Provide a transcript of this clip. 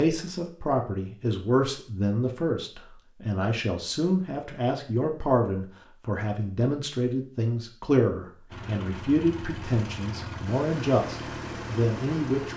basis of property is worse than the first, and I shall soon have to ask your pardon for having demonstrated things clearer, and refuted pretensions more unjust than any which